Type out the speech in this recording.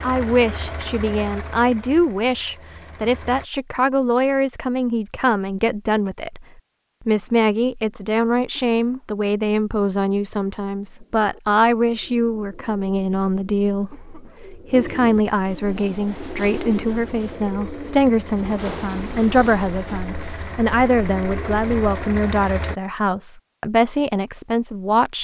I wish, she began, I do wish that if that Chicago lawyer is coming, he'd come and get done with it. Miss Maggie, it's a downright shame, the way they impose on you sometimes, but I wish you were coming in on the deal. His kindly eyes were gazing straight into her face now. Stangerson has a son, and Drebber has a son, and either of them would gladly welcome your daughter to their house. Bessie, an expensive watch